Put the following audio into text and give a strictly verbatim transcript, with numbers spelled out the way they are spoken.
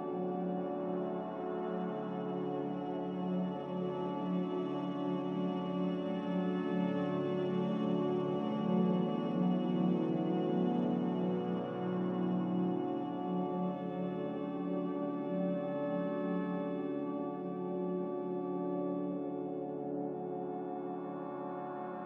(no speech)